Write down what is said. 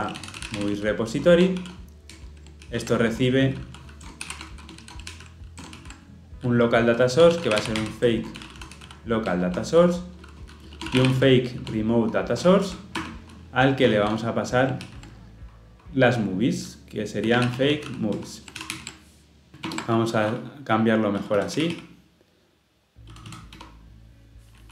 movies repository. Esto recibe un local data source que va a ser un fake local data source y un fake remote data source al que le vamos a pasar las movies, que serían fake movies. Vamos a cambiarlo mejor así.